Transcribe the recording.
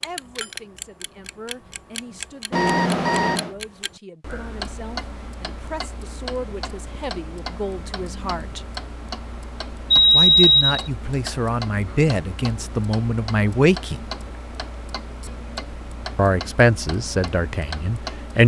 everything, said the Emperor, and he stood there in the robes which he had put on himself, and pressed the sword which was heavy with gold to his heart. Why did not you place her on my bed against the moment of my waking? For our expenses, said D'Artagnan, and